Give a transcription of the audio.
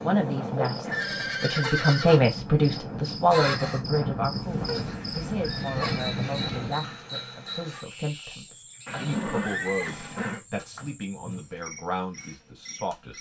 One of these masks, which has become famous, produced the swallows of the Bridge of Arcola, is hid, moreover, the most disastrous of social symptoms. In the purple robe, that sleeping on the bare ground is the softest